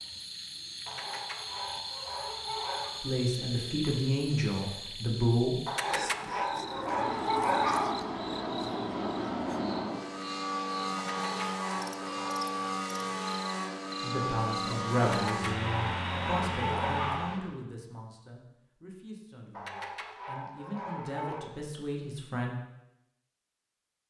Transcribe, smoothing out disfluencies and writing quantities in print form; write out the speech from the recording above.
Placed at the feet of the angel, the bull, the palace of Rebel. Prosper, encounter with this monster, refused to advise, and even endeavored to persuade his friend